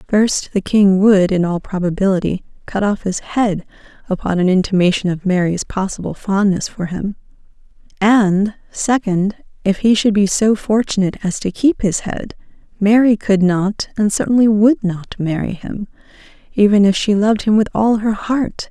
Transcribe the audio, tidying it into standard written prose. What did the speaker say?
First, the king would, in all probability, cut off his head upon an intimation of Mary's possible fondness for him. And, second, if he should be so fortunate as to keep his head, Mary could not, and certainly would not, marry him, even if she loved him with all her heart,